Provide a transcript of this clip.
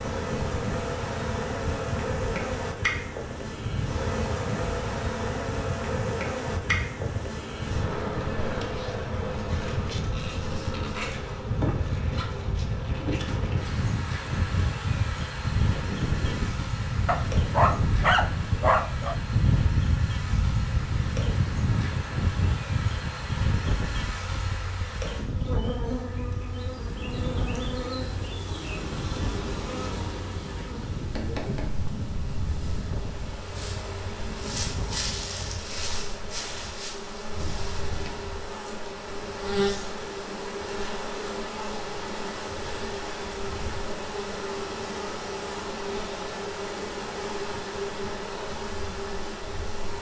(no speech)